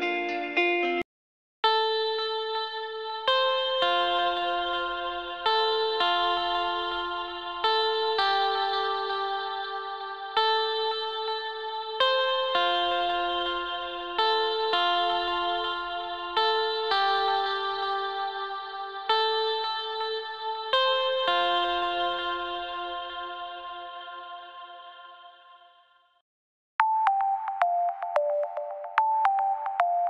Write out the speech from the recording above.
(no speech)